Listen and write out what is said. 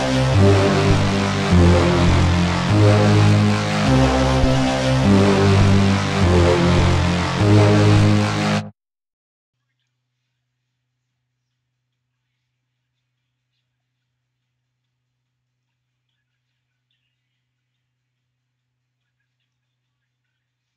(no speech)